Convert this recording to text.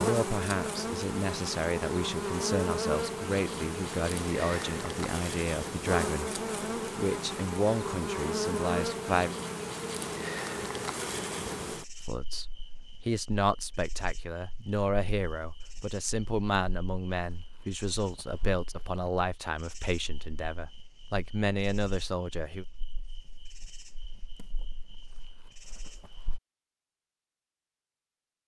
Nor perhaps is it necessary that we should concern ourselves greatly regarding the origin of the idea of the dragon, which in one country symbolized 5 floods. He is not spectacular, nor a hero, but a simple man among men, whose results are built upon a lifetime of patient endeavour, like many another soldier who